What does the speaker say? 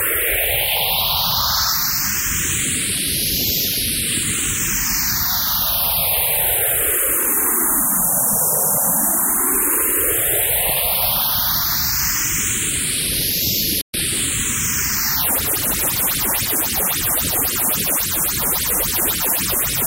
(no speech)